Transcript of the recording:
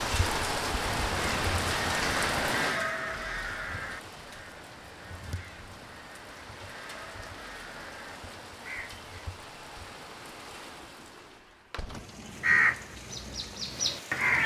(no speech)